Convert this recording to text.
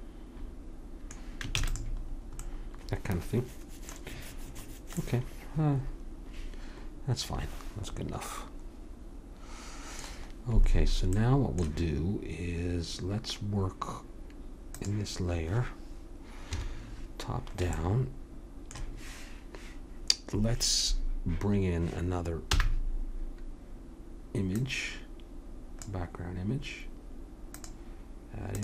That kind of thing. Okay, that's fine. That's good enough. Okay, so now what we'll do is let's work in this layer, top down. Let's bring in another image, background image, add